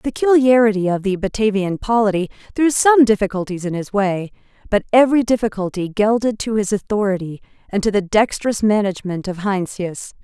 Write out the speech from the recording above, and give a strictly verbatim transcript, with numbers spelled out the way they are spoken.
peculiarity of the Batavian polity threw some difficulties in his way, but every difficulty gelded to his authority and to the dexterous management of Heinsius.